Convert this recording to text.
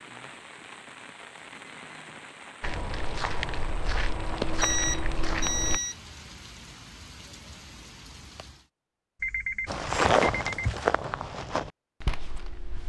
(no speech)